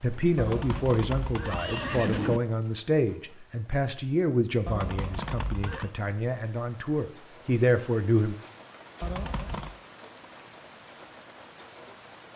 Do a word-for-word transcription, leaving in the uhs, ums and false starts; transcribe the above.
Peppino, before his uncle died, thought of going on the stage, and passed a year with Giovanni and his company in Catania and on tour. He therefore knew him